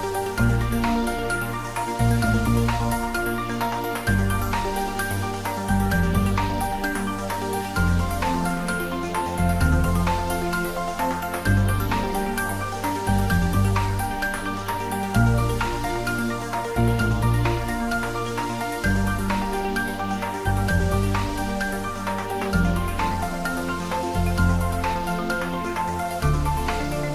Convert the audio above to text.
(no speech)